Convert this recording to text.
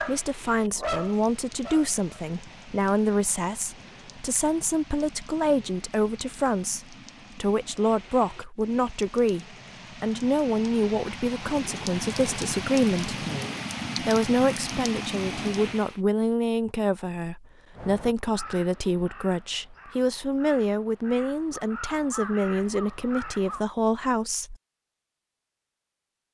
Mr. Finespun wanted to do something, now in the recess, to send some political agent over to France, to which Lord Brock would not agree, and no one knew what would be the consequence of this disagreement. There was no expenditure that he would not willingly incur for her, nothing costly that he would grudge. He was familiar with millions and tens of millions in a committee of the whole House.